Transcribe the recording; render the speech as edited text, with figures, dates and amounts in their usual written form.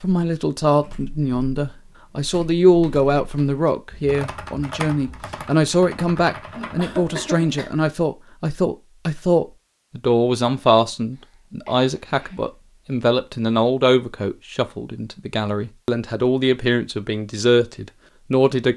From my little tartan yonder, I saw the yawl go out from the rock here on a journey, and I saw it come back, and it brought a stranger, and I thought... The door was unfastened, and Isaac Hackabut, enveloped in an old overcoat, shuffled into the gallery. The island had all the appearance of being deserted, nor did a